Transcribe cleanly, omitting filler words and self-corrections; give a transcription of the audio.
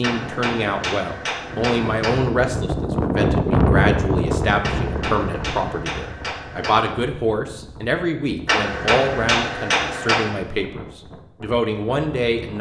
turning out well. Only my own restlessness prevented me gradually establishing a permanent property there. I bought a good horse, and every week went all round the country serving my papers, devoting one day